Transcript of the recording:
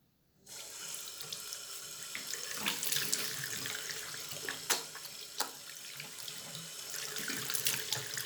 (no speech)